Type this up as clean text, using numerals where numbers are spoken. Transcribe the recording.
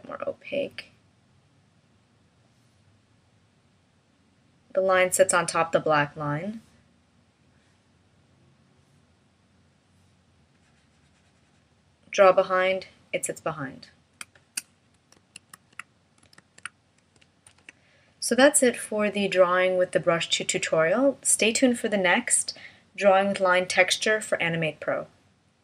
more opaque. The line sits on top of the black line. Draw behind, it sits behind. So that's it for the drawing with the brush tutorial. Stay tuned for the next Drawing with Line Texture for Animate Pro.